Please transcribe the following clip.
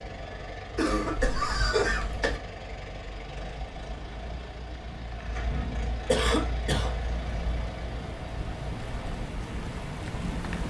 (no speech)